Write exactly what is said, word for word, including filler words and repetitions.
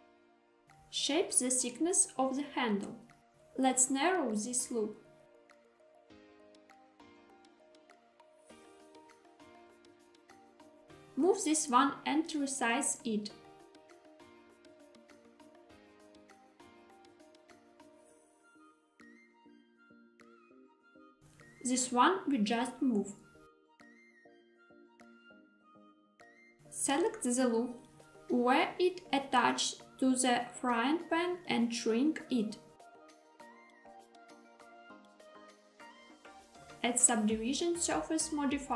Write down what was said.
Shape the thickness of the handle. Let's narrow this loop. Move this one and resize it. This one we just move. Select the loop where it attached to the frying pan and shrink it. Add subdivision surface modifier.